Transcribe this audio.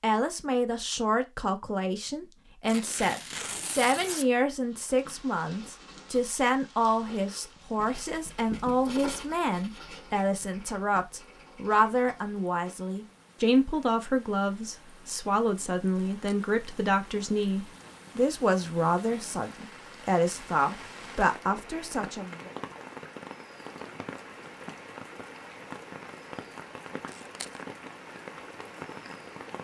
Alice made a short calculation and said 7 years and 6 months to send all his horses and all his men. Alice interrupted, rather unwisely. Jane pulled off her gloves, swallowed suddenly, then gripped the doctor's knee. This was rather sudden, Alice thought, but after such a...